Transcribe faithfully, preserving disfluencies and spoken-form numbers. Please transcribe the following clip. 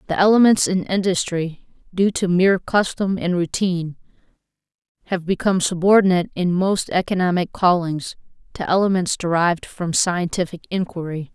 The elements in industry, due to mere custom and routine, have become subordinate in most economic callings to elements derived from scientific inquiry.